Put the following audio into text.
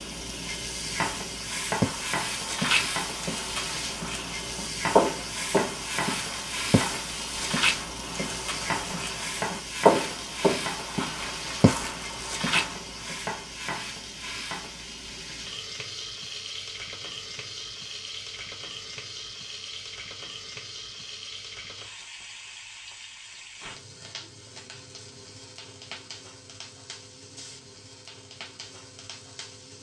(no speech)